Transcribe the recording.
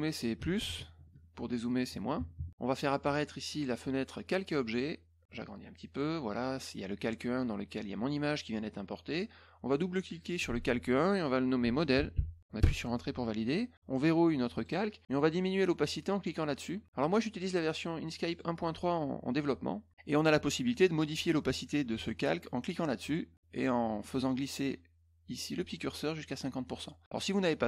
c'est plus, pour dézoomer c'est moins. On va faire apparaître ici la fenêtre calque objet, j'agrandis un petit peu, voilà, il y a le calque 1 dans lequel il y a mon image qui vient d'être importée. On va double-cliquer sur le calque 1 et on va le nommer modèle. On appuie sur Entrée pour valider, on verrouille notre calque, et on va diminuer l'opacité en cliquant là-dessus. Alors moi j'utilise la version Inkscape 1.3 en développement, et on a la possibilité de modifier l'opacité de ce calque en cliquant là-dessus, et en faisant glisser ici le petit curseur jusqu'à 50%. Alors si vous n'avez pas